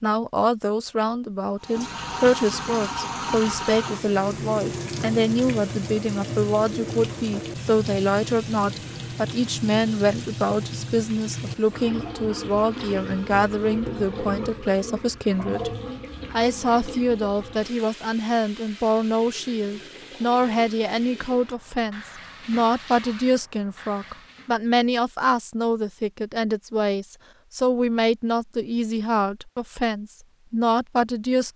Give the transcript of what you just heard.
Now all those round about him heard his words, for he spake with a loud voice, and they knew what the bidding of the Warduke would be, though they loitered not, but each man went about his business of looking to his war gear and gathering the appointed place of his kindred. I saw Theodulf that he was unhelmed and bore no shield, nor had he any coat of fence, naught but a deerskin frock. But many of us know the thicket and its ways, so we made not the easy heart of fence, naught but a deerskin